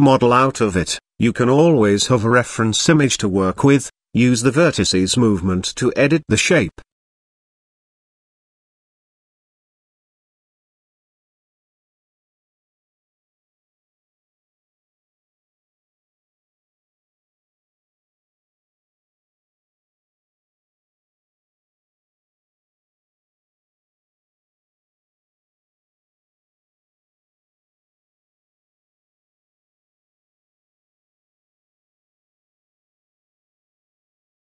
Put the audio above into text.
model out of it. You can always have a reference image to work with. Use the vertices movement to edit the shape.